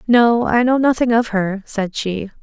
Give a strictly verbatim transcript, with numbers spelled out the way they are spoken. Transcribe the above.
No, I know nothing of her, said she.